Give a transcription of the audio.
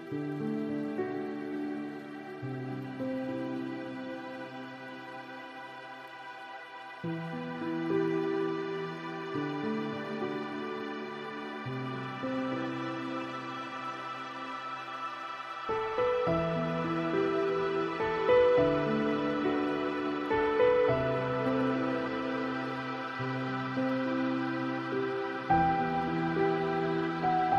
(no speech)